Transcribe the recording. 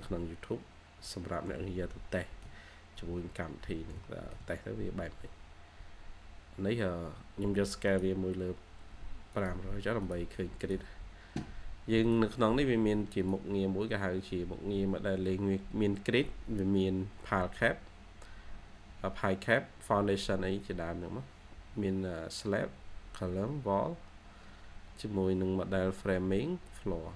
ក្នុង YouTube សម្រាប់អ្នកនិយាយទៅតេស្តជាមួយកម្មវិធីនឹងតេស្តទៅវាបែបនេះខ្ញុំយក scale វាមួយលើ 500 ចុះដើម្បីឃើញ grid យើងនៅក្នុងនេះវាមានជាមុខងារមួយគេហៅជាមុខងារមកដែលលេងមាន grid វាមាន pile cap pie cap foundation អីជាដើមហ្នឹងមកមាន slab column wall ជាមួយនឹង model framing floor